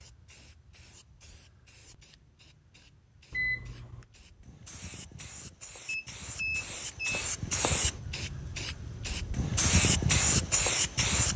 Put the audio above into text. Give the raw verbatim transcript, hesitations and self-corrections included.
(no speech)